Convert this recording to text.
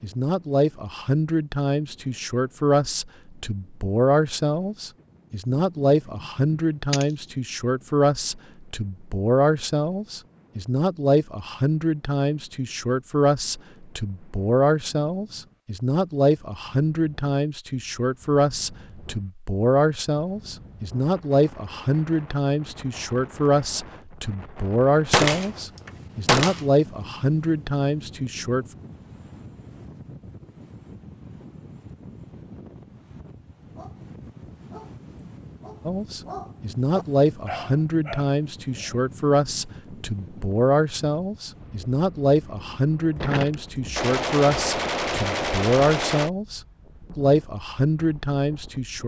Is not life 100 times too short for us to bore ourselves? Is not life 100 times too short for us to bore ourselves? Is not life 100 times too short for us to bore ourselves? Is not life 100 times too short for us to bore ourselves? Is not life 100 times too short for us to bore ourselves? Is not life 100 times too short for ourselves? Is not life 100 times too short for us to bore ourselves? Is not life 100 times too short for us to bore ourselves? Life 100 times too short.